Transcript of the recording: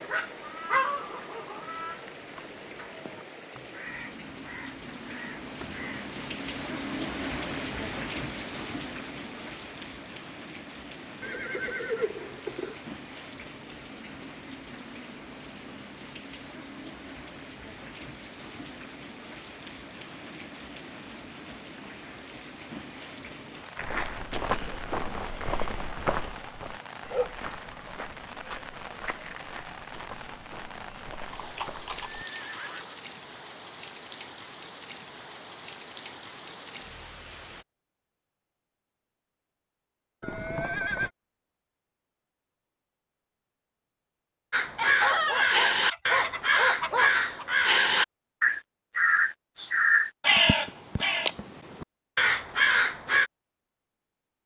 (no speech)